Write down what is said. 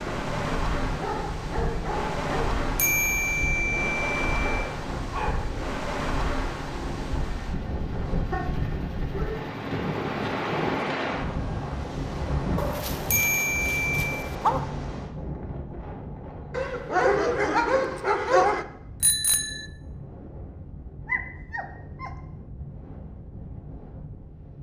(no speech)